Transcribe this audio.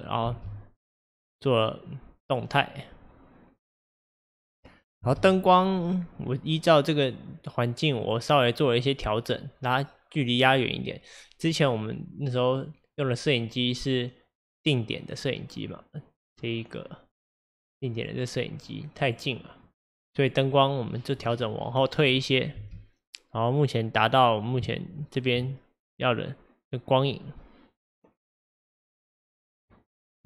然后做动态。然后灯光我依照这个环境我稍微做了一些调整，然后距离压远一点。之前我们那时候用的摄影机是定点的摄影机嘛，这一个定点的这摄影机太近了，所以灯光我们就调整往后退一些，然后目前达到目前这边要的光影。